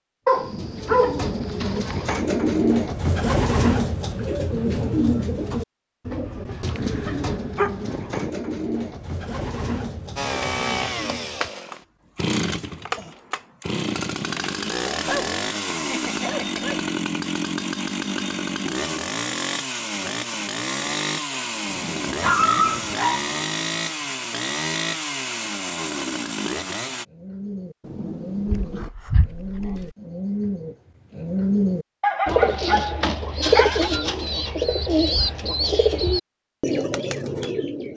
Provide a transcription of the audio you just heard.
(no speech)